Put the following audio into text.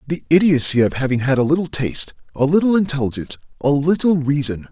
The idiocy of having had a little taste, a little intelligence, a little reason,